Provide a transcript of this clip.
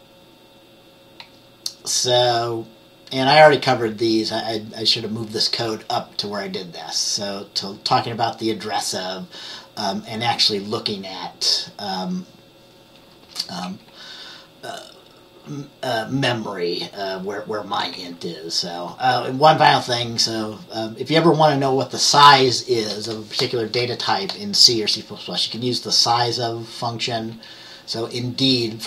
So, and I already covered these. I should have moved this code up to where I did this. So, talking about the address of, and actually looking at memory where my int is. So, one final thing. So, if you ever want to know what the size is of a particular data type in C or C++, you can use the size of function. So, indeed,